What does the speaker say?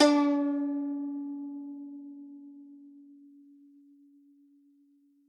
(no speech)